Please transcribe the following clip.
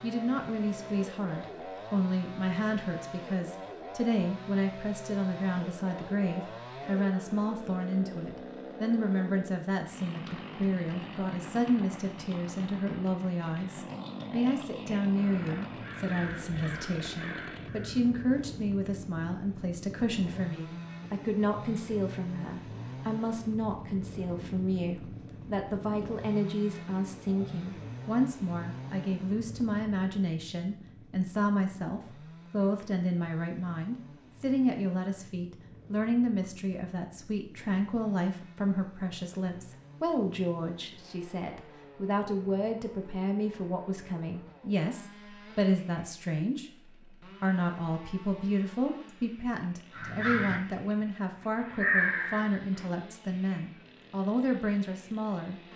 You did not really squeeze hard, only my hand hurts because today, when I pressed it on the ground beside the grave, I ran a small thorn into it. Then the remembrance of that scene at the burial brought a sudden mist of tears into her lovely eyes. May I sit down near you? Said I with some hesitation. But she encouraged me with a smile and placed a cushion for me. I could not conceal from her, I must not conceal from you, that the vital energies are sinking. Once more I gave loose to my imagination and saw myself, clothed and in my right mind, sitting at Yoletta's feet, learning the mystery of that sweet, tranquil life from her precious lips. Well, George, she said, without a word to prepare me for what was coming. Yes, but is that strange? Are not all people beautiful? To be patent to everyone that women have far quicker, finer intellects than men. Although their brains are smaller,